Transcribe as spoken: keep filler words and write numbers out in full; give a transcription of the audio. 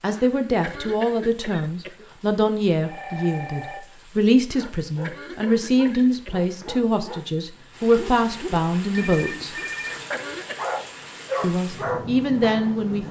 As they were deaf to all other terms, Laudonnière yielded, released his prisoner, and received in his place two hostages who were fast bound in the boats. Even then, when we